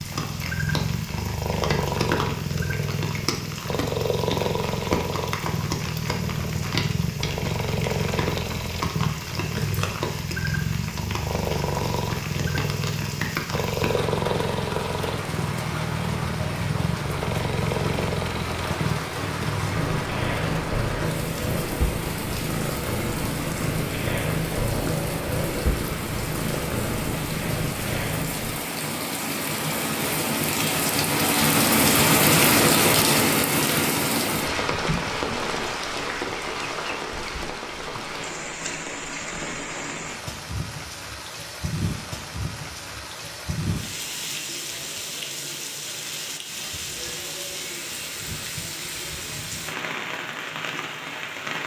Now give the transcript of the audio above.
(no speech)